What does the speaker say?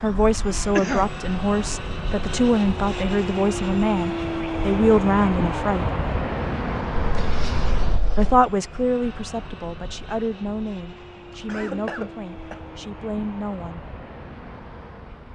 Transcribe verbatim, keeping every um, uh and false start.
Her voice was so abrupt and hoarse that the two women thought they heard the voice of a man. They wheeled round in affright. Her thought was clearly perceptible, but she uttered no name. She made no complaint. She blamed no one.